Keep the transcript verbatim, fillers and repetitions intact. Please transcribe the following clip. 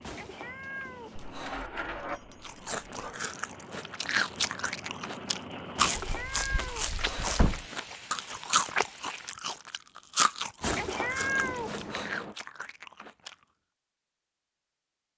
(no speech)